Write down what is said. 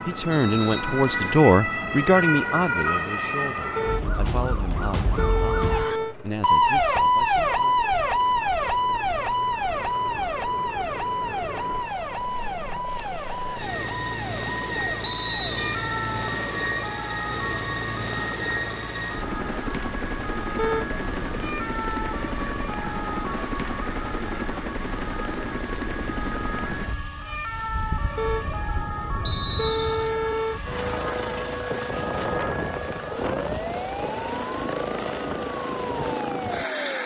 He turned and went towards the door, regarding me oddly over his shoulder. I followed him out and as I did so,